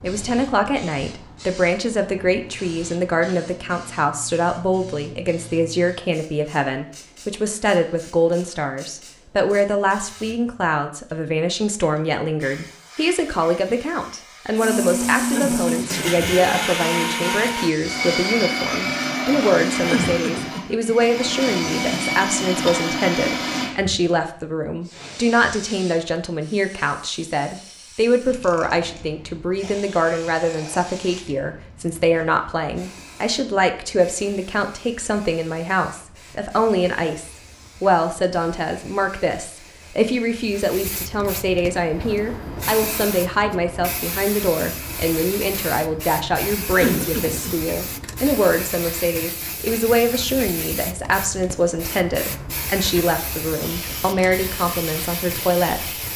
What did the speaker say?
It was 10 o'clock at night. The branches of the great trees in the garden of the Count's house stood out boldly against the azure canopy of heaven, which was studded with golden stars, but where the last fleeting clouds of a vanishing storm yet lingered. He is a colleague of the Count, and one of the most active opponents to the idea of providing the Chamber of Peers with a uniform. In a word, said Mercedes, it was a way of assuring me that his abstinence was intended, and she left the room. Do not detain those gentlemen here, Count, she said. They would prefer, I should think, to breathe in the garden rather than suffocate here, since they are not playing. I should like to have seen the Count take something in my house, if only an ice. Well, said Dantès, mark this. If you refuse at least to tell Mercedes I am here, I will someday hide myself behind the door, and when you enter I will dash out your brains with this stool. In a word, said Mercedes, it was a way of assuring me that his abstinence was intended, and she left the room. All merited compliments on her toilette.